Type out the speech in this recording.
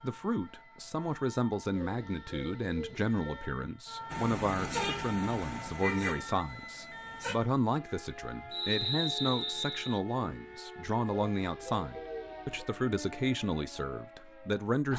The fruit somewhat resembles in magnitude and general appearance one of our citron melons of ordinary size, but unlike the citron, it has no sectional lines drawn along the outside, which the fruit is occasionally served, that renders